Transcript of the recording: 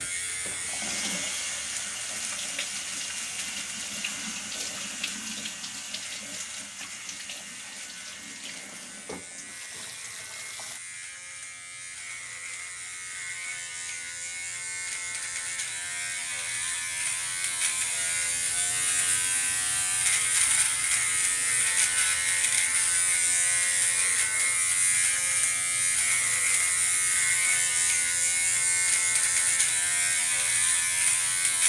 (no speech)